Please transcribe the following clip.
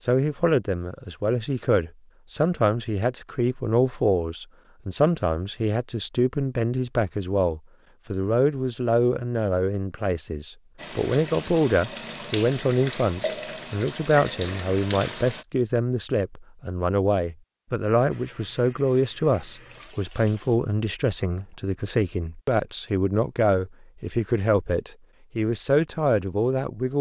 so he followed them as well as he could. Sometimes he had to creep on all fours, and sometimes he had to stoop and bend his back as well, for the road was low and narrow in places. But when it got broader, he went on in front, and looked about him how he might best give them the slip and run away. But the light which was so glorious to us was painful and distressing to the Kosekin. But he would not go if he could help it. He was so tired of all that wiggle